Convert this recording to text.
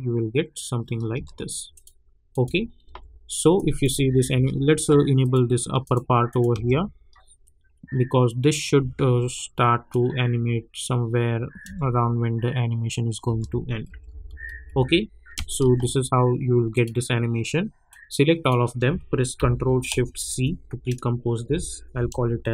you will get something like this. Okay, so if you see this, and let's enable this upper part over here, because this should start to animate somewhere around when the animation is going to end. Okay, so this is how you will get this animation. Select all of them, press Ctrl Shift C to pre-compose this. I'll call it as